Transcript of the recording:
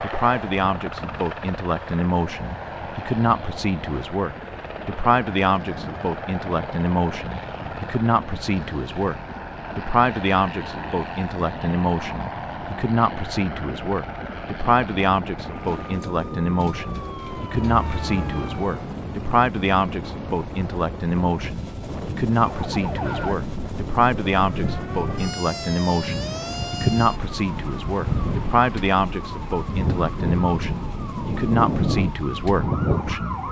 Deprived of the objects of both intellect and emotion, he could not proceed to his work. Deprived of the objects of both intellect and emotion, he could not proceed to his work. Deprived of the objects of both intellect and emotion, he could not proceed to his work. Deprived of the objects of both intellect and emotion, he could not proceed to his work. Deprived of the objects of both intellect and emotion, he could not proceed to his work. Deprived of the objects of both intellect and emotion, he could not proceed to his work. Deprived of the objects of both intellect and emotion, he could not proceed to his work.